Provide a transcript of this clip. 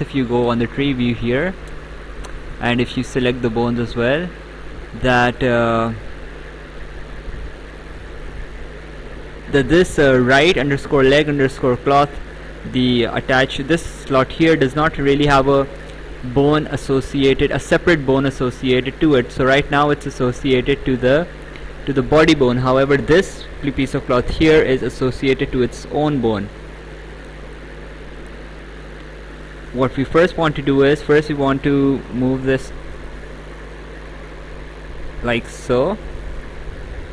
If you go on the tree view here, and if you select the bones as well, that this right underscore leg underscore cloth, the attach this slot here does not really have a bone associated, a separate bone associated to it. So right now it's associated to the body bone. However, this piece of cloth here is associated to its own bone. What we first want to do is, first we want to move this like so,